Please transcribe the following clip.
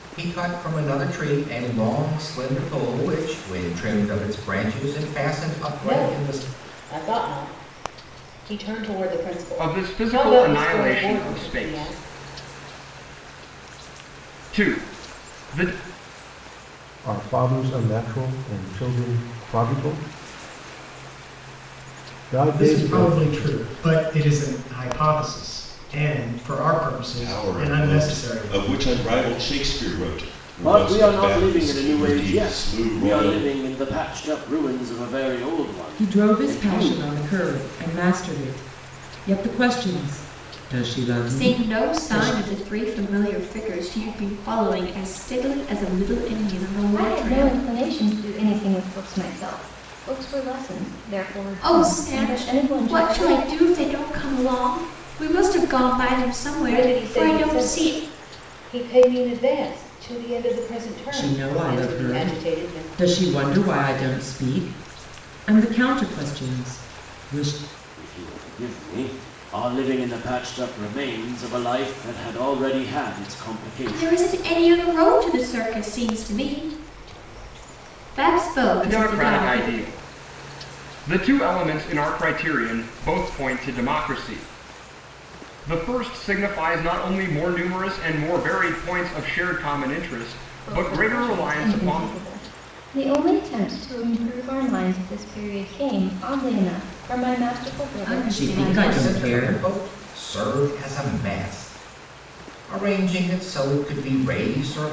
he cut from another tree a long, slender pole, which, when trimmed of its branches and fastened upright in the... I thought not. He turned toward the principal. Of this physical annihilation of space. 2. Are fathers unnatural and children prodigal? This is probably true, but it is a hypothesis, and for our purposes, an unnecessary one. Of which unrivaled Shakespeare wrote. But we are not living in a new age yet. We are living in the patched-up ruins of a very old one. He drove his passion on the curve and mastered it. Yet the questions, does she love me? Seeing no sign of the 3 familiar figures she had been following as steadily as a little Indian on the trail. I had no inclination to do anything with books myself. Books were lessons, therefore... Oh, Snatch, what shall I do if they don't come along? We must have gone by them somewhere, for I don't see it. He paid me in advance, to the end of the present term. She know I love her. Does she wonder why I don't speak? And the counter-questions. If you will forgive me, are living in the patched-up remains of a life that had already had its complications. There isn't any other road to the circus, seems to me. Babs spoke. The democratic ideal. The 2 elements in our criterion both point to democracy. The first signifies not only more numerous and more varied points of shared common interest, but greater reliance upon them. The only attempt to improve our minds at this period came, oddly enough, from my masterful brother. She think I don't care. Boat served as a mast, arranging it so it could be raised or